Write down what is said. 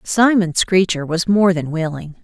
Simon Screecher was more than willing.